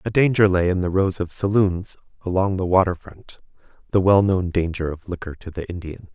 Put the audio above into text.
A danger lay in the rows of saloons along the waterfront, the well-known danger of liquor to the Indian.